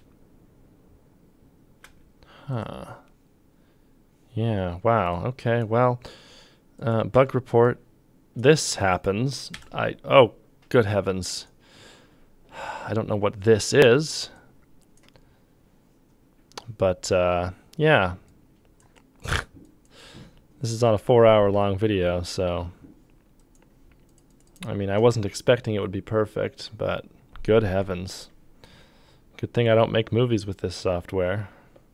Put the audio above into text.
Huh. Yeah, wow. Okay, well, bug report. This happens. Oh, good heavens. I don't know what this is. But, yeah. This is on a 4-hour-long video, so... I mean, I wasn't expecting it would be perfect, but good heavens. Good thing I don't make movies with this software.